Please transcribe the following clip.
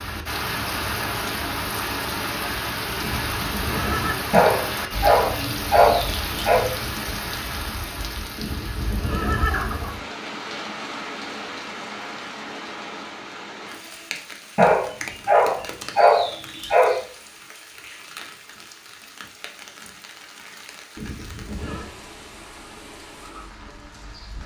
(no speech)